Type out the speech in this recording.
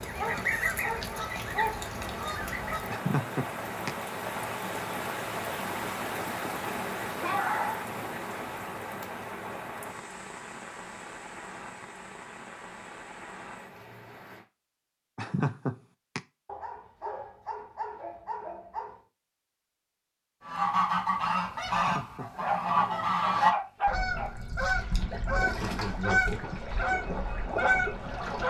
(no speech)